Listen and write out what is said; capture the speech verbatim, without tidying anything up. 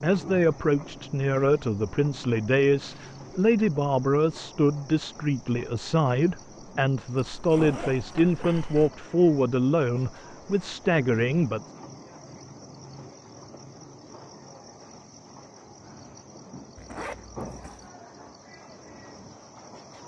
As they approached nearer to the princely dais, Lady Barbara stood discreetly aside, and the stolid-faced infant walked forward alone, with staggering but